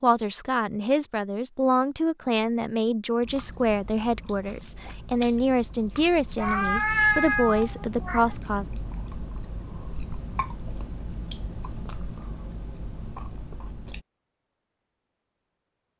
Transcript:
Walter Scott and his brothers belonged to a clan that made George's Square their headquarters, and their nearest and dearest enemies were the boys of the Cross Cause.